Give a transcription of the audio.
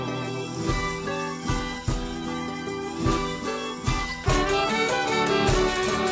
(no speech)